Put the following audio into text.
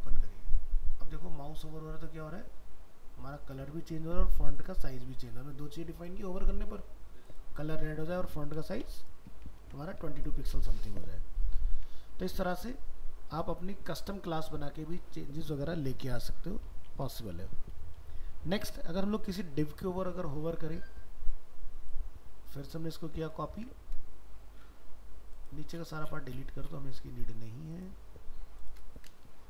Open करिए। अब देखो माउस ओवर हो रहा है तो क्या हो रहा है, हमारा कलर भी चेंज हो रहा है और फॉन्ट का साइज़ भी चेंज हो रहा है। 2 चीज़ डिफाइन की, ओवर करने पर कलर रेड हो जाए और फॉन्ट का साइज़ हमारा 22 पिक्सल समथिंग हो जाए। तो इस तरह से आप अपनी कस्टम क्लास बना के भी चेंजेस वगैरह लेके आ सकते हो, पॉसिबल है। नेक्स्ट, अगर हम लोग किसी डिव के ऊपर अगर होवर करें, फिर से हमने इसको किया कॉपी, नीचे का सारा पार्ट डिलीट कर दो, हमें इसकी नीड नहीं है।